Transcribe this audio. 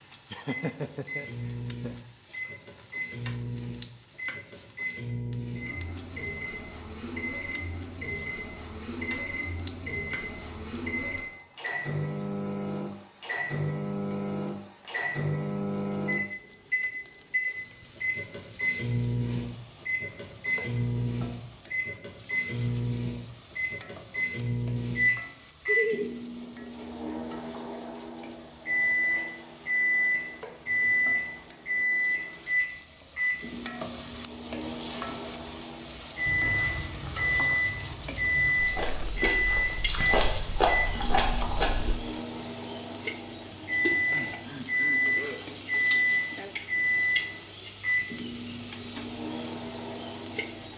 (no speech)